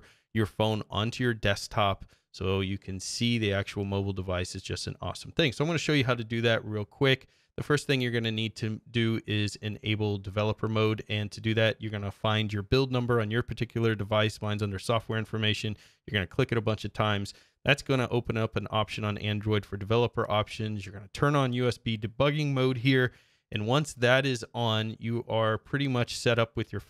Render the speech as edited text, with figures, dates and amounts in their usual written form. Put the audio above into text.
your phone onto your desktop so you can see the actual mobile device is just an awesome thing. So I'm going to show you how to do that real quick. The first thing you're going to need to do is enable developer mode. And to do that, you're going to find your build number on your particular device. Mine's under software information. You're going to click it a bunch of times. That's going to open up an option on Android for developer options. You're going to turn on USB debugging mode here. And once that is on, you are pretty much set up with your